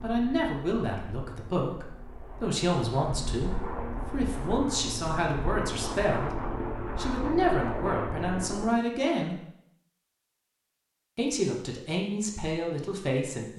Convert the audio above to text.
But I never will let her look at the book, though she always wants to, for if once she saw how the words are spelled, she would never in the world pronounce them right again. Katy looked at Amy's pale little face in